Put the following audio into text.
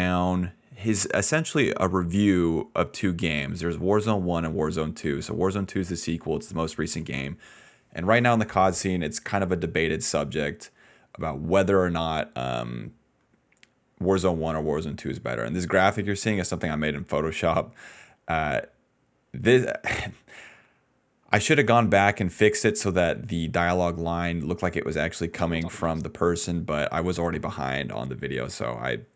down essentially a review of 2 games. There's Warzone 1 and Warzone 2. So Warzone 2 is the sequel. It's the most recent game. And right now in the COD scene, it's kind of a debated subject about whether or not Warzone 1 or Warzone 2 is better. And this graphic you're seeing is something I made in Photoshop. I should have gone back and fixed it so that the dialogue line looked like it was actually coming from the person, but I was already behind on the video, so I